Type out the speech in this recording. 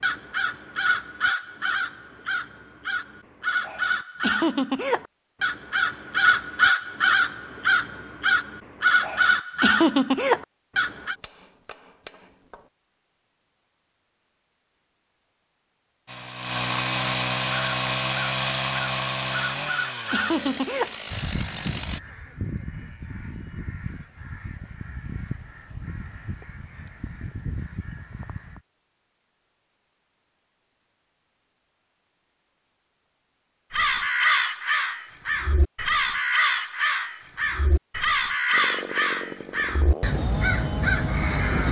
(no speech)